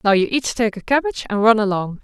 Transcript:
Now you each take a cabbage and run along.